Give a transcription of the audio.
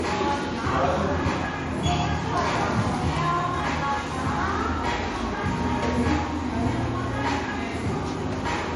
(no speech)